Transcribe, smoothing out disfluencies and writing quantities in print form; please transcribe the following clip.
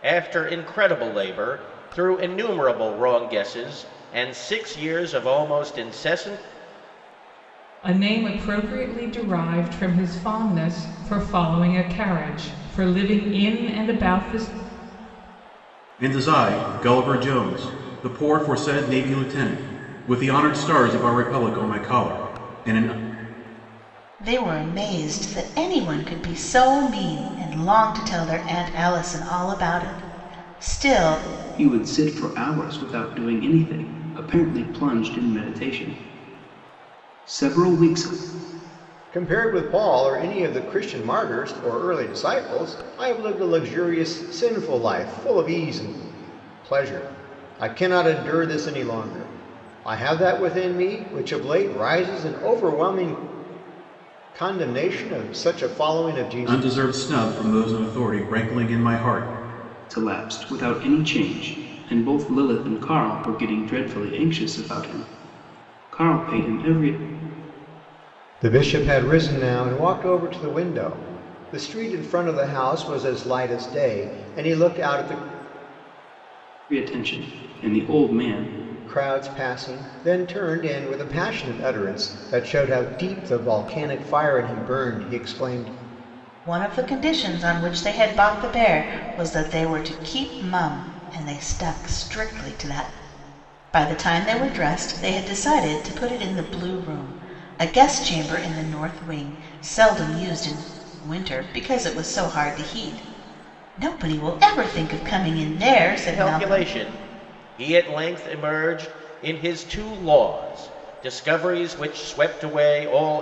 After incredible labor, through innumerable wrong guesses, and 6 years of almost incessant, a name appropriately derived from his fondness for following a carriage, for living in and about this. And as I, Gulliver Jones, the poor foresaid Navy Lieutenant, with the honored stars of our Republic on my collar, and They were amazed that anyone could be so mean and longed to tell their Aunt Allison all about it. Still, he would sit for hours without doing anything, apparently plunged in meditation. Several weeks. Compared with Paul or any of the Christian martyrs or early disciples, I have lived a luxurious, sinful life, full of ease and pleasure. I cannot endure this any longer. I have that within me which of late rises in overwhelming condemnation of such a following of Jesus. Undeserved snub from those in authority rankling in my heart. Collapsed without any change, and both Lilith and Carl were getting dreadfully anxious about him. Carl paid him every... The bishop had risen now and walked over to the window. The street in front of the house was as light as day, and he looked out at the attention, and the old man, crowds passing, then turned and with a passionate utterance that showed how deep the volcanic fire in him burned, he exclaimed, "One of the conditions on which they had bought the bear was that they were to keep mum, and they stuck strictly to that. By the time they were dressed, they had decided to put it in the blue room, a guest chamber in the north wing, seldom used in winter because it was so hard to heat. Nobody will ever think of coming in there," said Calculation. Malcolm. He at length emerged in his 2 laws, discoveries which swept away all